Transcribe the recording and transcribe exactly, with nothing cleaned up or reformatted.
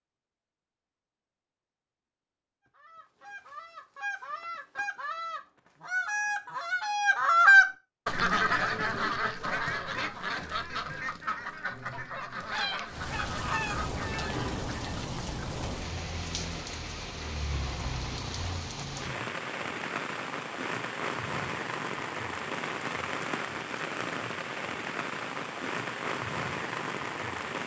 (no speech)